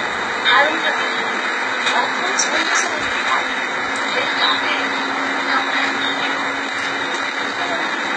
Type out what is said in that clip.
(no speech)